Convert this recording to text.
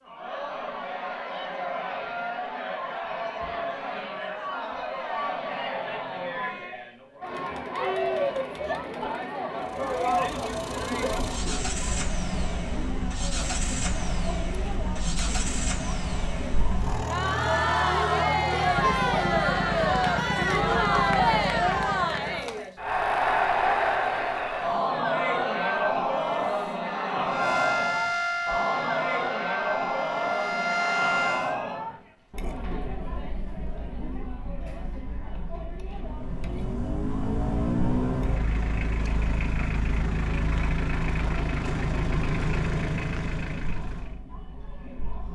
(no speech)